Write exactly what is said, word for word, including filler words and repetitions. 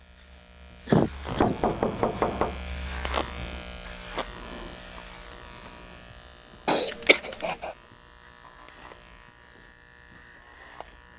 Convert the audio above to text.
(no speech)